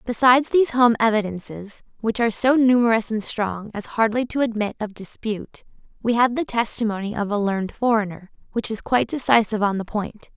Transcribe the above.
Besides these home evidences, which are so numerous and strong as hardly to admit of dispute, we have the testimony of a learned foreigner, which is quite decisive on the point.